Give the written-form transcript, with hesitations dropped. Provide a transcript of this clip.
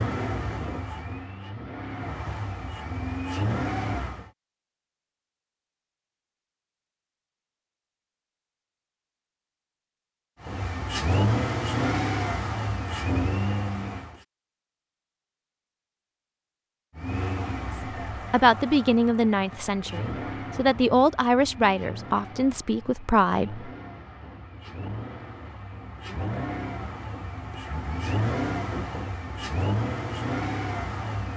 About the beginning of the 9th century, so that the old Irish writers often speak with pride.